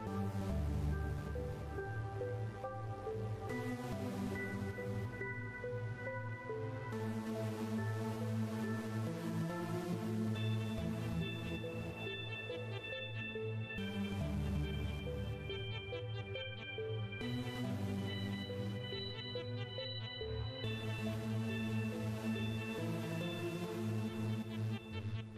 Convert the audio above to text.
(no speech)